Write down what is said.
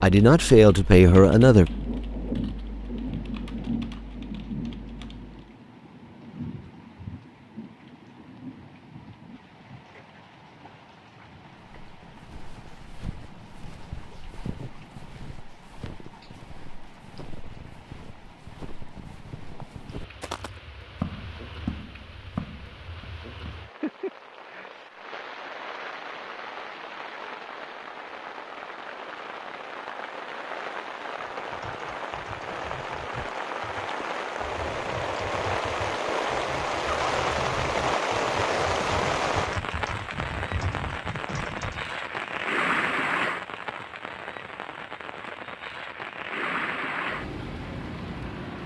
I did not fail to pay her another.